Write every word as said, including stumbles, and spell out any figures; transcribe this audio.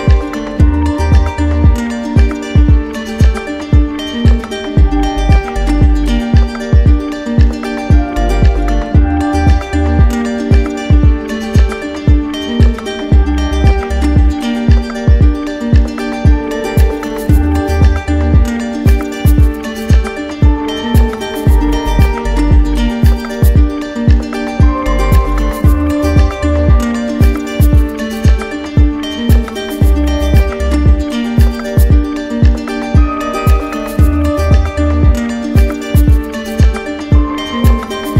(no speech)